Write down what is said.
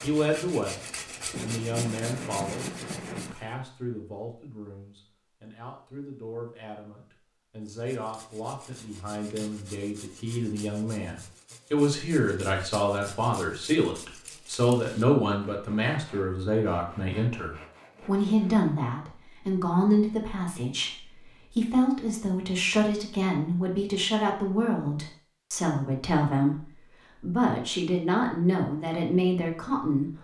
He led the way, and the young man followed, passed through the vaulted rooms, and out through the door of adamant, and Zadok locked it behind them and gave the key to the young man. It was here that I saw thy father seal it, so that no one but the master of Zadok may enter. When he had done that, and gone into the passage, he felt as though to shut it again would be to shut out the world, so would tell them. But she did not know that it made their cotton